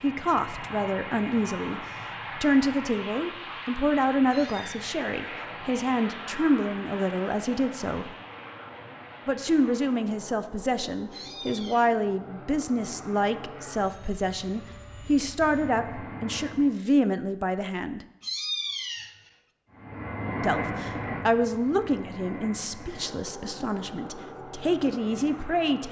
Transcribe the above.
He coughed rather uneasily, turned to the table, and poured out another glass of sherry, his hand trembling a little as he did so. But soon resuming his self-possession, his wily, business-like self-possession, he started up and shook me vehemently by the hand. I was looking at him in speechless astonishment. "Take it easy, pray